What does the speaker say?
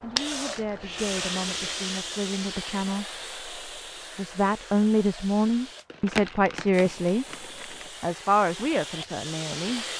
And who would dare be gay the moment the steamer slid into the channel? Was that only this morning? He said quite seriously. As far as we are concerned, Naomi,